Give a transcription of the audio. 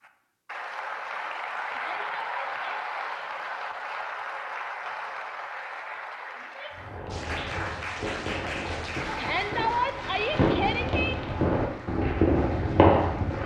(no speech)